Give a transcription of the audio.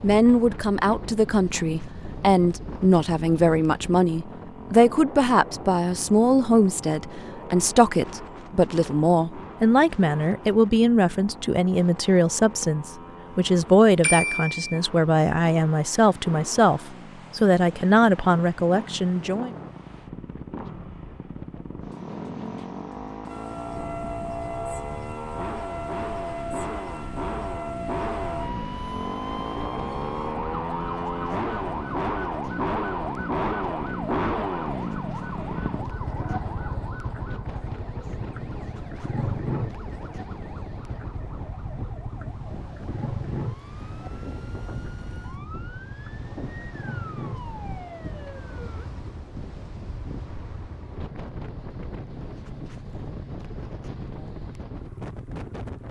Men would come out to the country, and, not having very much money, they could perhaps buy a small homestead and stock it, but little more. In like manner, it will be in reference to any immaterial substance, which is void of that consciousness whereby I am myself to myself, so that I cannot upon recollection join.